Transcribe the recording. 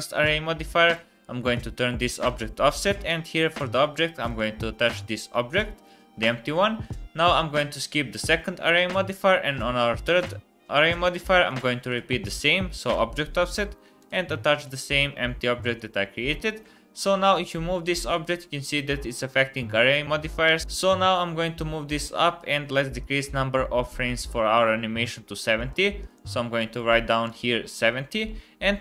array modifier, I'm going to turn this object offset, and here for the object I'm going to attach this object, the empty one. Now I'm going to skip the second array modifier, and on our third array modifier I'm going to repeat the same, so object offset, and attach the same empty object that I created. So now if you move this object, you can see that it's affecting array modifiers. So now I'm going to move this up, and let's decrease number of frames for our animation to 70. So I'm going to write down here 70, and